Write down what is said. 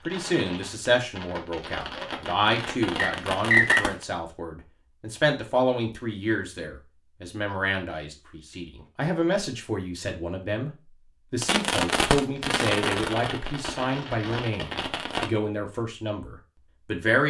Pretty soon, the Secession War broke out, and I, too, got drawn with current southward, and spent the following 3 years there, as memorandized preceding. "I have a message for you," said one of them. "The seafolks told me to say they would like a piece signed by your name to go in their first number, but very